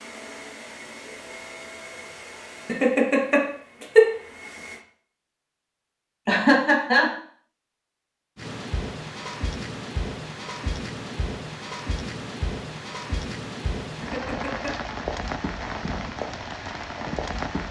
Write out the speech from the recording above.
(no speech)